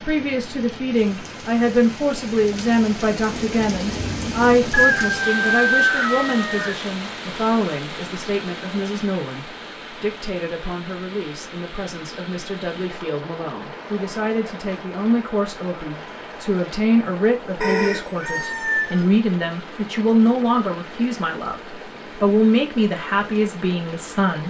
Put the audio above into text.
Previous to the feeding, I had been forcibly examined by Dr. Gannon, I protesting that I wished a woman physician. The following is the statement of Mrs. Nolan, dictated upon her release in the presence of Mr. Dudley Field Malone, who decided to take the only course open to obtain a writ of habeas corpus, and read in them that you will no longer refuse my love, but will make me the happiest being the sun